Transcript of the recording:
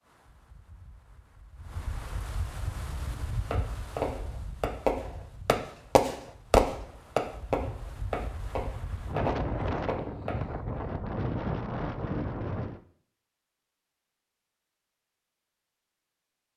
(no speech)